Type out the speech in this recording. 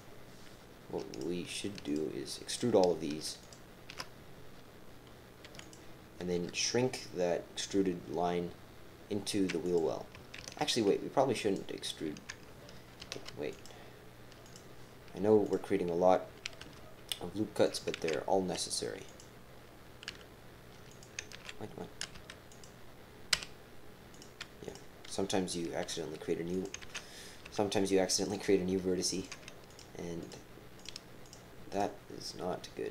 what we should do is extrude all of these, and then shrink that extruded line into the wheel well. Actually, wait, we probably shouldn't extrude. Wait. I know we're creating a lot of loop cuts, but they're all necessary. Wait. Yeah, sometimes you accidentally create a new vertice, and that is not good.